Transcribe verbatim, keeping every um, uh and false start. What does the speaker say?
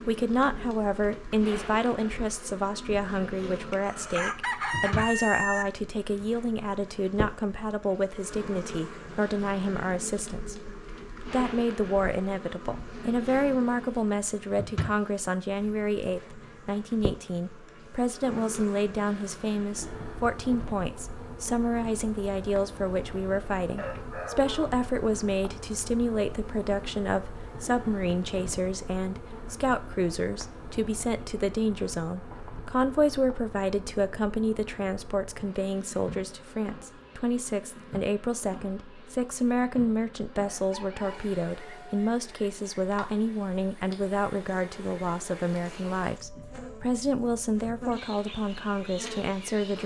We could not, however, in these vital interests of Austria-Hungary which were at stake, advise our ally to take a yielding attitude not compatible with his dignity, nor deny him our assistance. That made the war inevitable. In a very remarkable message read to Congress on January eighth, nineteen eighteen, President Wilson laid down his famous fourteen points, summarizing the ideals for which we were fighting. Special effort was made to stimulate the production of submarine chasers and scout cruisers to be sent to the danger zone. Convoys were provided to accompany the transports conveying soldiers to France. twenty-sixth and April second, six American merchant vessels were torpedoed, in most cases without any warning and without regard to the loss of American lives. President Wilson therefore called upon Congress to answer the